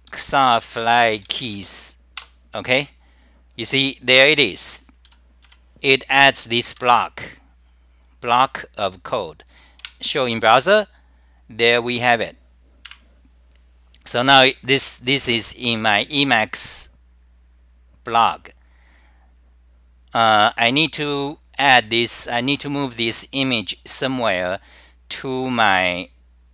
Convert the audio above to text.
XOR flag keys. Okay, you see there it is. It adds this block of code. Show in browser. There we have it. So now this is in my Emacs blog. I need to add this. I need to move this image somewhere to my